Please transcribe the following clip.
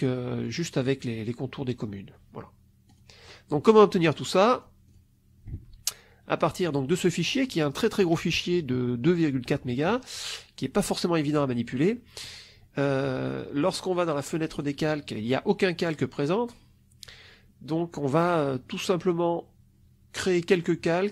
juste avec les contours des communes. Voilà. Donc comment obtenir tout ça? À partir donc de ce fichier, qui est un très très gros fichier de 2,4 mégas, qui est pas forcément évident à manipuler. Lorsqu'on va dans la fenêtre des calques, il n'y a aucun calque présent. Donc on va tout simplement créer quelques calques